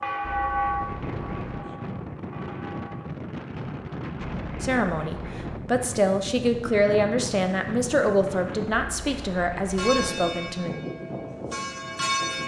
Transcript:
ceremony. But still, she could clearly understand that Mr. Oglethorpe did not speak to her as he would have spoken to